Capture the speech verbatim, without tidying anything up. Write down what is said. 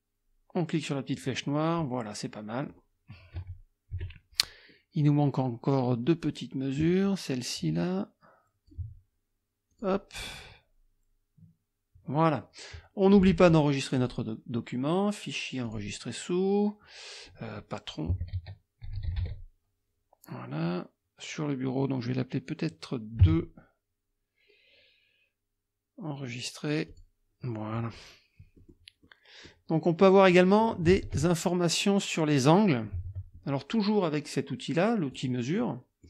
On clique sur la petite flèche noire, voilà, c'est pas mal. Il nous manque encore deux petites mesures, celle-ci là. Hop. Voilà. On n'oublie pas d'enregistrer notre do document, fichier enregistré sous, euh, patron. Voilà. Sur le bureau, donc je vais l'appeler peut-être deux. Enregistrer. Voilà. Donc on peut avoir également des informations sur les angles. Alors toujours avec cet outil-là, l'outil mesure.